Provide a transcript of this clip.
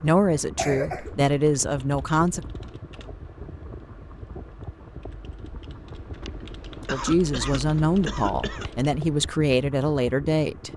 Nor is it true that it is of no consequence. Jesus was unknown to Paul, and that he was created at a later date.